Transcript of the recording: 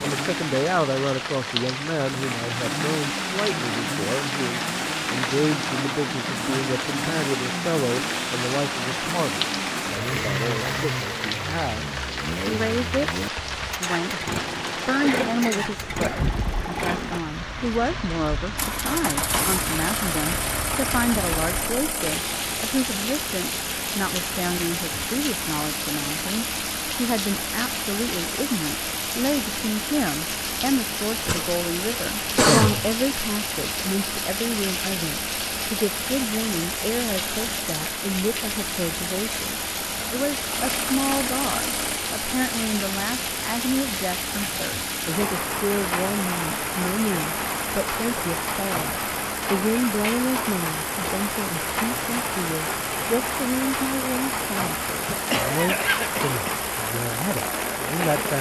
On the second day out, I ran across a young man whom I had known slightly before, who engaged in the business of being a companion or fellow in the life of a party. He raised it, went, burned the animal with his foot, and passed on. He was, moreover, surprised, on surmounting them, to find that a large glacier, of whose existence, notwithstanding his previous knowledge of the mountains, he had been absolutely ignorant, lay between him and the source of the Golden River. Along every passage and into every room of it, to give good warning ere I approached that in which I had heard the voices. It was a small dog, apparently in the last agony of death from thirst. It was a still warm night, no moon, but plenty of stars. The wind blowing as now, gentle and sweet and cool, just the wind my warm silences. You're at it. That